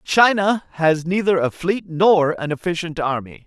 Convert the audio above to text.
China has neither a fleet nor an efficient army.